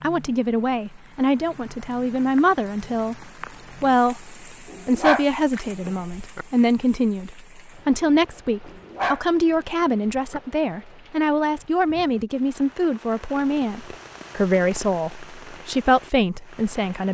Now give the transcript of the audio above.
I want to give it away, and I don't want to tell even my mother until, well," and Sylvia hesitated a moment, and then continued, "until next week. I'll come to your cabin and dress up there, and I will ask your mammy to give me some food for a poor man." Her very soul. She felt faint and sank on a